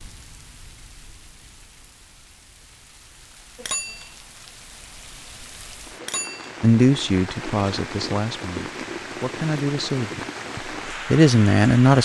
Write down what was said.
Induce you to pause at this last moment. What can I do to save you? It is a man and not a